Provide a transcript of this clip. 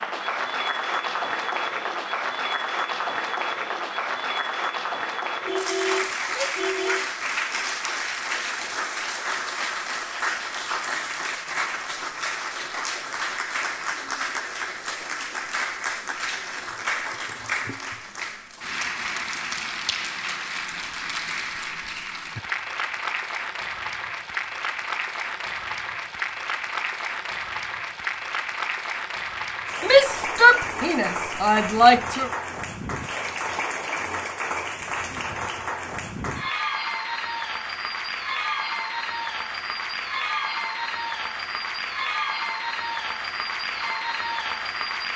Mr. Penis, I'd like to...